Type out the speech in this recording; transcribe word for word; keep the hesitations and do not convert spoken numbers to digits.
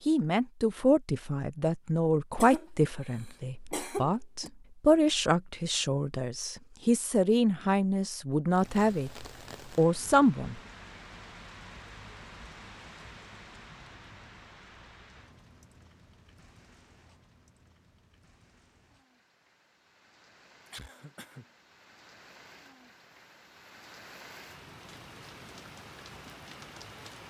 He meant to fortify that knoll quite differently. But Boris shrugged his shoulders. His Serene Highness would not have it, or someone.